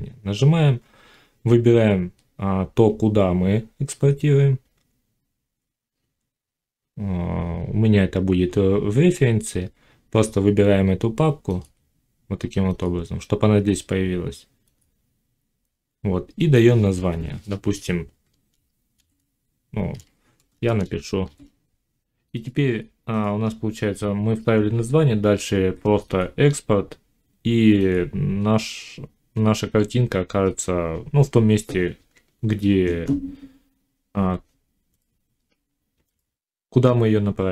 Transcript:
Нажимаем, выбираем то, куда мы экспортируем. У меня это будет в референсе. Просто выбираем эту папку вот таким вот образом, чтобы она здесь появилась. Вот, и даем название. Допустим, я напишу. И теперь у нас получается, мы вставили название, дальше просто экспорт, и наша картинка окажется в том месте, где куда мы ее направим.